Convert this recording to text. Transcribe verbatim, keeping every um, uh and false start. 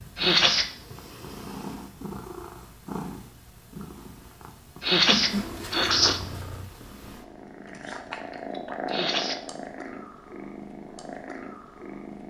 (no speech)